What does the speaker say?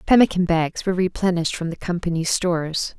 Pemmican bags were replenished from the company's stores.